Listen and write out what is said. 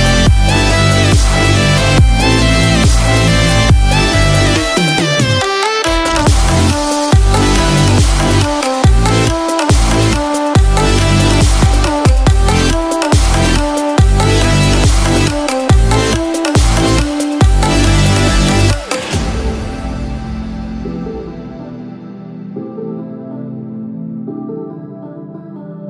(no speech)